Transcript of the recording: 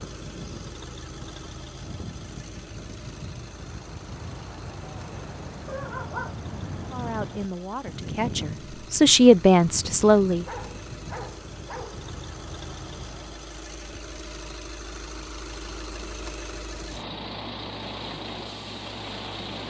Far out in the water to catch her, so she advanced slowly.